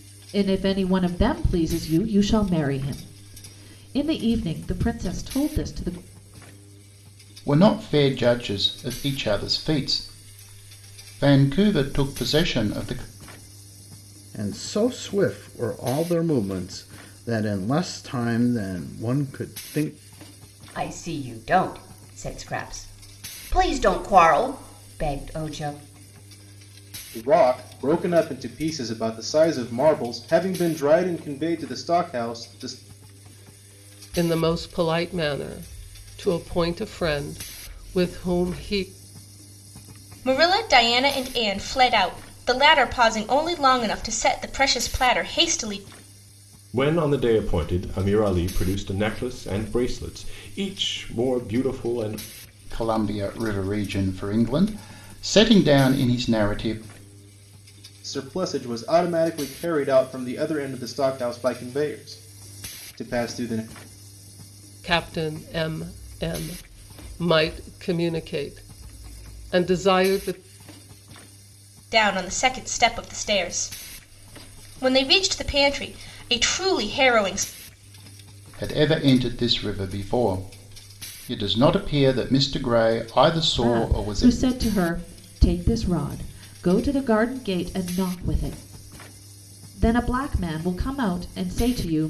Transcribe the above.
and if any one of them pleases you, you shall marry him." In the evening the princess told this to the... Were not fair judges of each other's feats. Vancouver took possession of the... And so swift were all their movements that in less time than one could think... "I see you don't," said Scraps. "Please don't quarrel," begged Ojo. The rock, broken up into pieces about the size of marbles, having been dried and conveyed to the stockhouse, in the most polite manner, to appoint a friend with whom he... Marilla, Diana, and Anne fled out, the latter pausing only long enough to set the precious platter hastily. When on the day appointed, Amir Ali produced a necklace and bracelets, each more beautiful and... Columbia River region for England, setting down in his narrative... Surplusage was automatically carried out from the other end of the stockhouse by conveyors to pass through the... Captain M.M. might communicate, and desired that... Down on the second step of the stairs. When they reached the pantry, a truly harrowing... had ever entered this river before. It does not appear that Mr. Gray either saw or was... Who said to her, "Take this rod, go to the garden gate and knock with it. Then a black man will come out and say to you,